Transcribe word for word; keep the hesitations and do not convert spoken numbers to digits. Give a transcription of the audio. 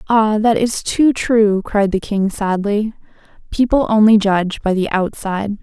"Ah, that is too true," cried the king sadly. "People only judge by the outside."